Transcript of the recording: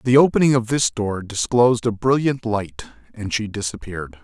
The opening of this door disclosed a brilliant light, and she disappeared.